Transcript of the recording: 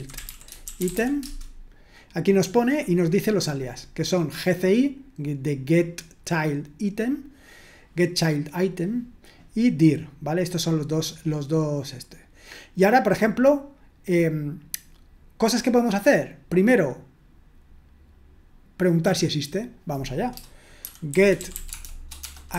ítem. Aquí nos pone y nos dice los alias, que son GCI, de getChildItem, getChildItem, y dir, ¿vale? Estos son los dos. Y ahora, por ejemplo, cosas que podemos hacer. Primero, preguntar si existe. Vamos allá.